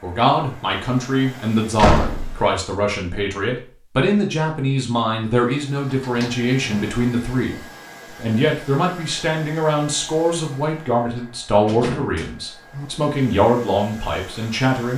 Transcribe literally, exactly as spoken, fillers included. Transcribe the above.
For God, my country, and the Tsar, cries the Russian patriot. But in the Japanese mind, there is no differentiation between the three. And yet, there might be standing around scores of white-garmented, stalwart Koreans, smoking yard-long pipes and chattering